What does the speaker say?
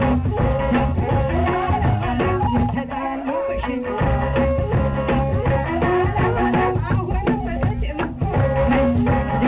(no speech)